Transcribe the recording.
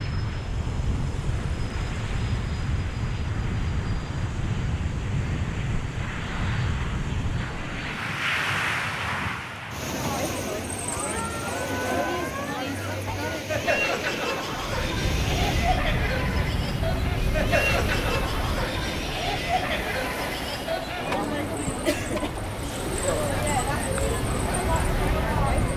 (no speech)